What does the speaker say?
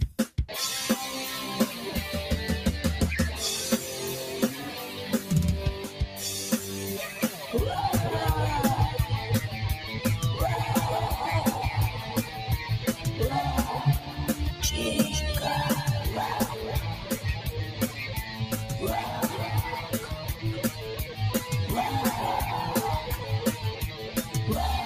(no speech)